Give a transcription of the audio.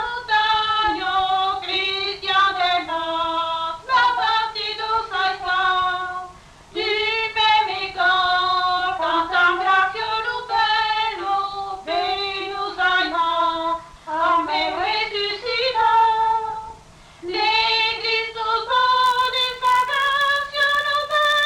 (no speech)